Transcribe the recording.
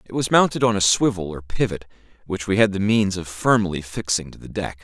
It was mounted on a swivel or pivot, which we had the means of firmly fixing to the deck.